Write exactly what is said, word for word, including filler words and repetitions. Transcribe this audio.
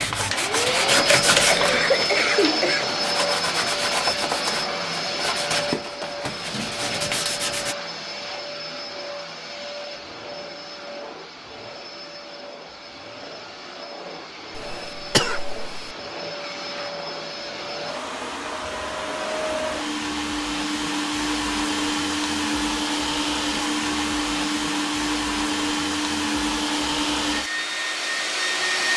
(no speech)